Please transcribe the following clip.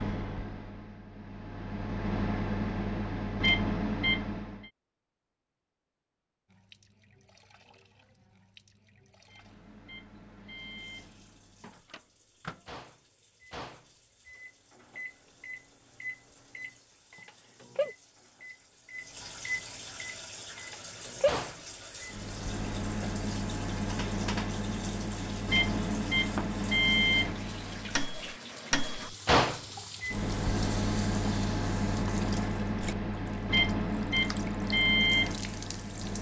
(no speech)